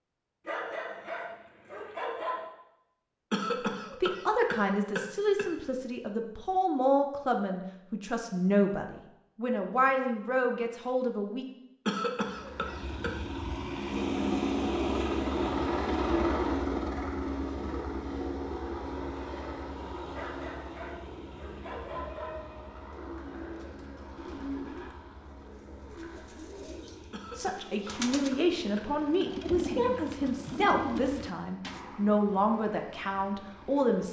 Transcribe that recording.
The other kind is the silly simplicity of the Pall Mall clubman who trusts nobody. When a wily rogue gets hold of a weak such a humiliation upon me. It was he himself this time, no longer the Count or the